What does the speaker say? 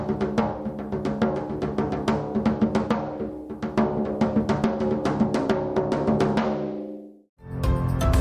(no speech)